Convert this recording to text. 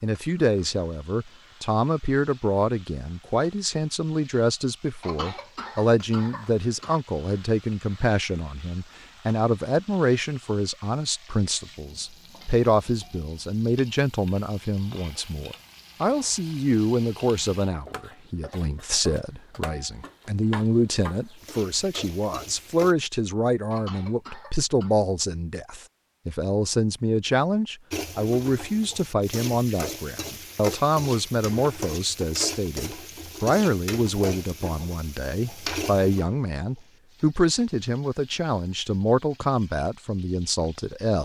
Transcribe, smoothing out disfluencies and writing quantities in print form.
In a few days, however, Tom appeared abroad again, quite as handsomely dressed as before, alleging that his uncle had taken compassion on him, and out of admiration for his honest principles, paid off his bills and made a gentleman of him once more. "I'll see you in the course of an hour," he at length said, rising. And the young lieutenant, for such he was, flourished his right arm and looked pistol balls in death. "If L sends me a challenge, I will refuse to fight him on that ground." While Tom was metamorphosed, as stated, Brierly was waited upon one day by a young man who presented him with a challenge to mortal combat from the insulted L.